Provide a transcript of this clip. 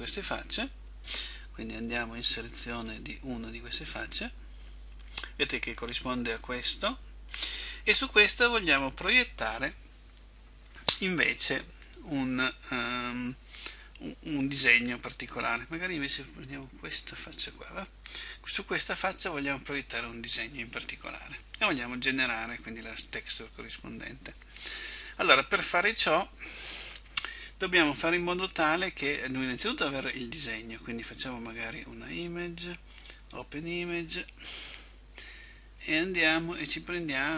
queste facce, quindi andiamo in selezione di una di queste facce, vedete che corrisponde a questo, e su questa vogliamo proiettare invece un disegno particolare. Magari invece prendiamo questa faccia qua, va? Su questa faccia vogliamo proiettare un disegno in particolare e vogliamo generare quindi la texture corrispondente. Allora, per fare ciò dobbiamo fare in modo tale che dobbiamo innanzitutto avere il disegno, quindi facciamo magari una image, open image, e andiamo e ci prendiamo